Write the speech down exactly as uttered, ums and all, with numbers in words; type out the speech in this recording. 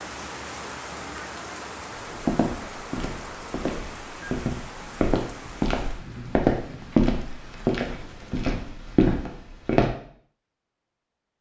(no speech)